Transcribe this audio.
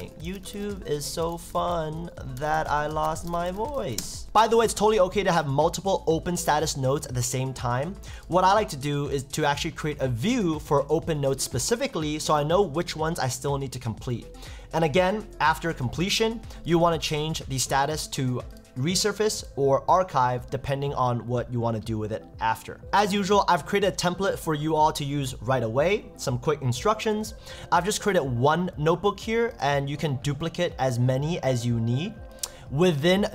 YouTube is so fun that I lost my voice. By the way, it's totally okay to have multiple open status notes at the same time. What I like to do is to actually create a view for open notes specifically so I know which ones I still need to complete. And again, after completion, you want to change the status to resurface or archive depending on what you want to do with it after. As usual, I've created a template for you all to use right away, some quick instructions. I've just created one notebook here and you can duplicate as many as you need. Within